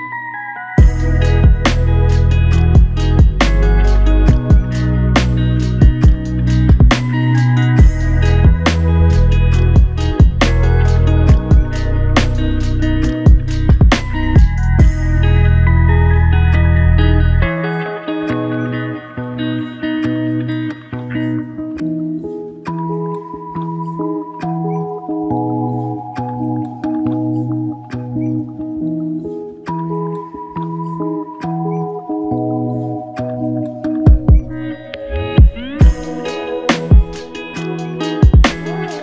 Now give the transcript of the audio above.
(no speech)